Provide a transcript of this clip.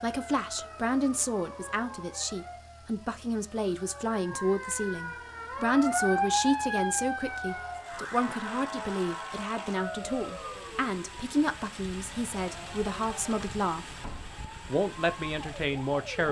Like a flash, Brandon's sword was out of its sheath, and Buckingham's blade was flying toward the ceiling. Brandon's sword was sheathed again so quickly that one could hardly believe it had been out at all, and, picking up Buckingham's, he said, with a half-smothered laugh, "Won't let me entertain more cherub